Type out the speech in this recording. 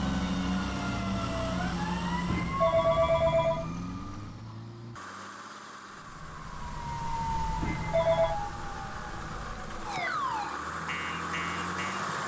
(no speech)